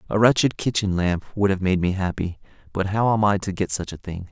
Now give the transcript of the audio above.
A wretched kitchen lamp would have made me happy, but how am I to get such a thing?